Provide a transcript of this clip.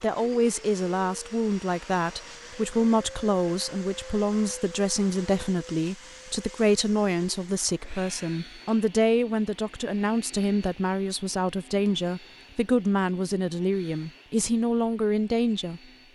There always is a last wound like that, which will not close and which prolongs the dressings indefinitely, to the great annoyance of the sick person. On the day when the doctor announced to him that Marius was out of danger, the good man was in a delirium. Is he no longer in danger?